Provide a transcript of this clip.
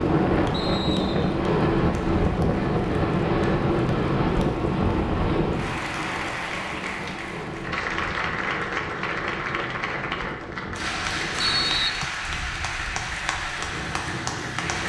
(no speech)